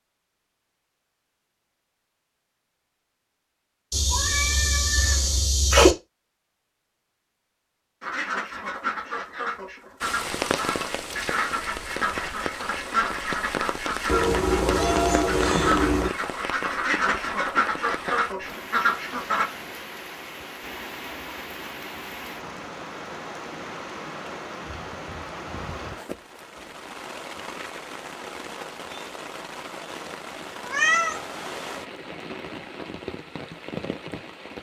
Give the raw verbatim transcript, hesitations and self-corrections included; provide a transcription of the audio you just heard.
(no speech)